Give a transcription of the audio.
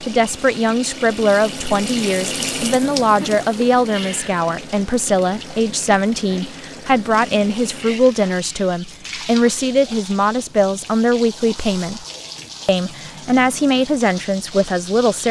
The desperate young scribbler of 20 years had been the lodger of the elder Miss Gower, and Priscilla, aged 17, had brought in his frugal dinners to him, and receipted his modest bills on their weekly payment. And as he made his entrance with as little